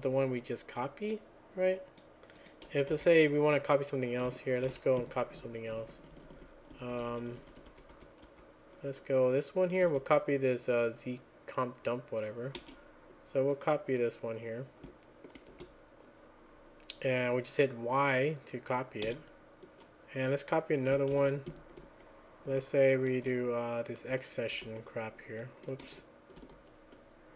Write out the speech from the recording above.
the one we just copied, right? If let's say we want to copy something else here, let's go and copy something else. Let's go this one here. We'll copy this zcomp dump whatever. So we'll copy this one here, and we just hit Y to copy it. And let's copy another one. Let's say we do this X session crap here. Oops.